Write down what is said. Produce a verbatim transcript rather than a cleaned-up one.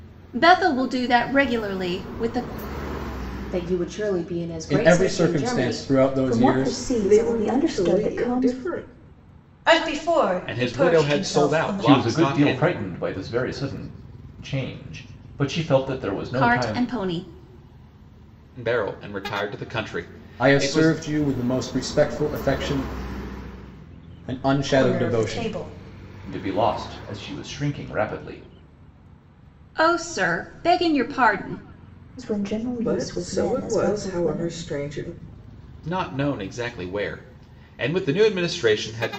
Bethel will do that regularly with the... That you would surely be in as great... In every circumstance throughout those From years... From what perceived, it will be understood that comes... As before... And his widow had sold out. She was a good deal frightened by this very sudden change, but she felt that there was no Cart time... Cart and pony. Barrel, and retired to the country. I have it served was... you with the most respectful affection and unshadowed devotion. And to be lost as she was shrinking rapidly. Oh, sir, begging your pardon. When general but use was so it was, however, strange. Not known exactly where. And with the new administration had